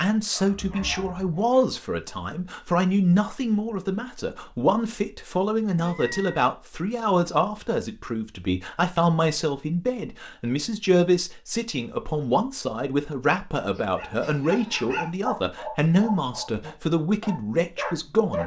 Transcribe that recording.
And so to be sure I was for a time, for I knew nothing more of the matter, one fit following another, till about 3 hours after, as it proved to be, I found myself in bed, and Mrs. Jervis sitting upon one side with her wrapper about her, and Rachel on the other, and no master, for the wicked wretch was gone.